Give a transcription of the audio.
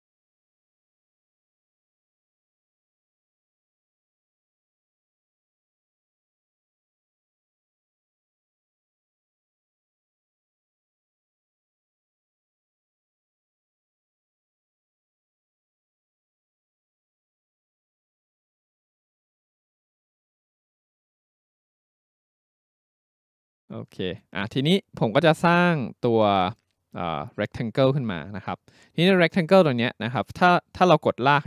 โอเคทีนี้ผมก็จะสร้างตัวrectangle ขึ้นมานะครับทีนี้ rectangle ตัวนี้นะครับถ้าเรากดลาก